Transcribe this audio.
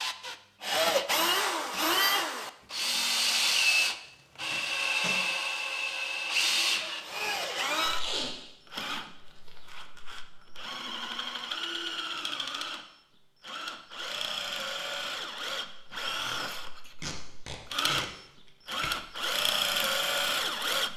(no speech)